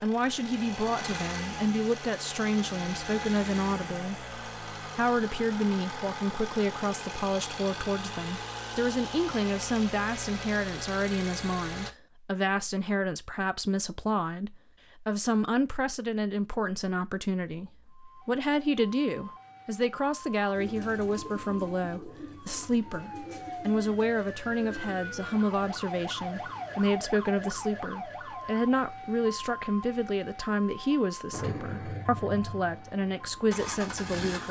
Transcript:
And why should he be brought to them, and be looked at strangely and spoken of inaudibly? Howard appeared beneath, walking quickly across the polished floor towards them. There was an inkling of some vast inheritance already in his mind, a vast inheritance perhaps misapplied, of some unprecedented importance and opportunity. What had he to do? As they crossed the gallery he heard a whisper from below, "The sleeper," and was aware of a turning of heads, a hum of observation, and they had spoken of the sleeper. It had not really struck him vividly at the time that he was the sleeper. Powerful intellect and an exquisite sense of the ludicrous.